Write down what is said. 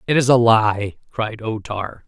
"It is a lie," cried O Tar.